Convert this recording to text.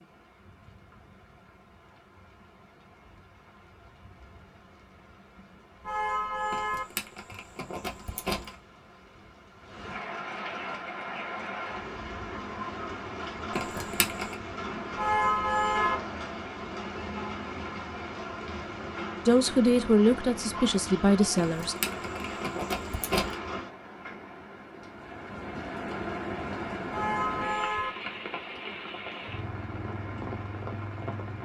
Those who did were looked at suspiciously by the sellers.